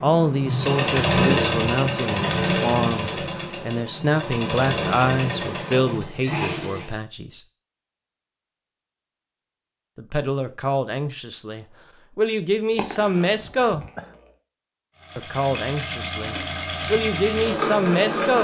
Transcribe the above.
All these soldier police were mounted and armed, and their snapping black eyes were filled with hatred for Apaches. The peddler called anxiously, "Will you give me some mezcal?" Will you give me some mezcal?